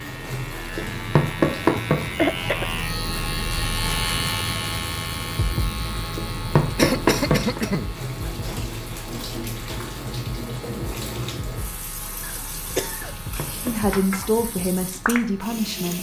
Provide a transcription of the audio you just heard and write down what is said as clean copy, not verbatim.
He had in store for him a speedy punishment.